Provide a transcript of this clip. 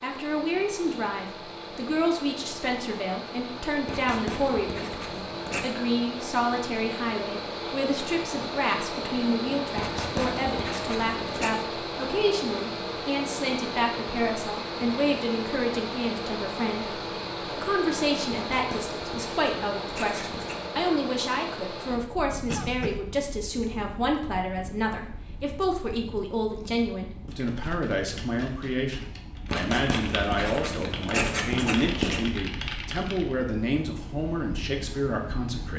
After a wearisome drive, the girls reached Spencervale and turned down the quarry road, a green, solitary highway where the strips of grass between the wheel tracks bore evidence to lack of travel. Occasionally, Anne slanted back her parasol and waved an encouraging hand to her friend. Conversation at that distance was quite out of the question. "I only wish I could, for of course Miss Barry would just as soon have one platter as another, if both were equally old and genuine. I lived in a paradise of my own creation. I imagined that I also might obtain a niche in the temple where the names of Homer and Shakespeare are consecrated.